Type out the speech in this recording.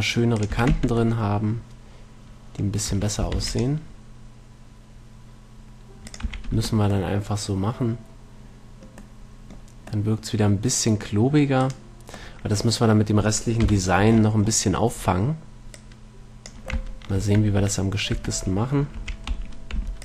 schönere Kanten drin haben, die ein bisschen besser aussehen. Müssen wir dann einfach so machen. Dann wirkt es wieder ein bisschen klobiger. Aber das müssen wir dann mit dem restlichen Design noch ein bisschen auffangen. Mal sehen, wie wir das am geschicktesten machen.